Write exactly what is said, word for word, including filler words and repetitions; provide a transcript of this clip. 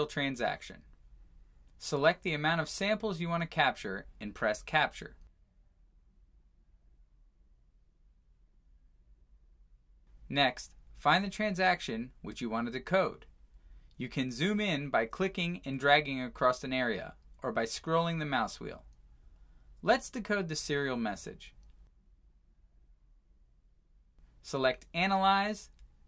transaction. Select the amount of samples you want to capture and press Capture. Next, find the transaction which you want to decode. You can zoom in by clicking and dragging across an area, or by scrolling the mouse wheel. Let's decode the serial message. Select Analyze